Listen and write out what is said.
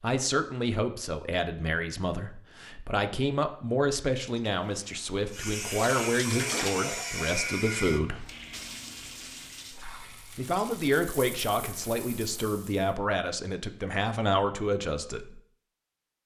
"I certainly hope so," added Mary's mother. "But I came up more especially now, Mr. Swift, to inquire where you had stored the rest of the food." They found that the earthquake shock had slightly disturbed the apparatus, and it took them half an hour to adjust it.